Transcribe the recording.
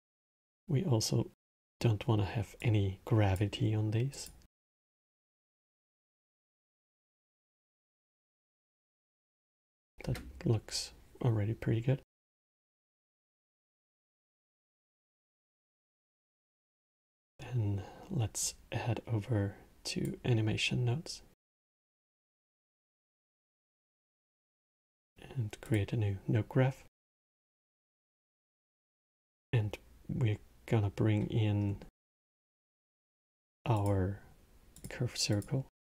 We also don't want to have any gravity on these. That looks already pretty good. Then let's head over to animation nodes and create a new node graph. And we're gonna bring in our curved circle